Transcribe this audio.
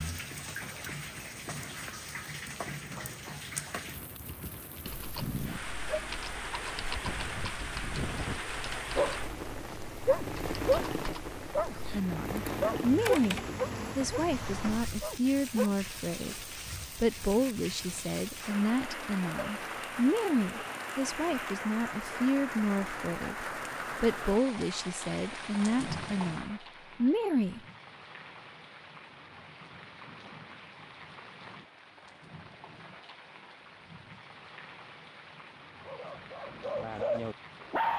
Nay, his wife was not afeard nor afraid, but boldly she said, and that anon. Nay, his wife was not afeard nor afraid, but boldly she said, and that anon. Mary!